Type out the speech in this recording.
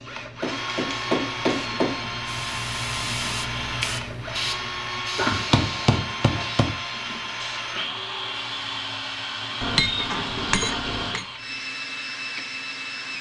(no speech)